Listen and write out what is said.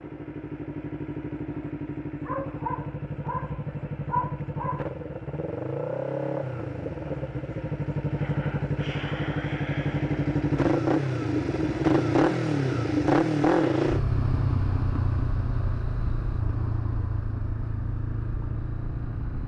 (no speech)